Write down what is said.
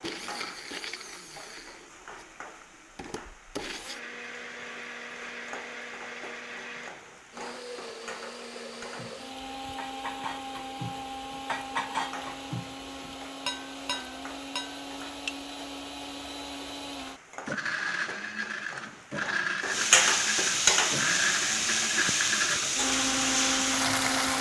(no speech)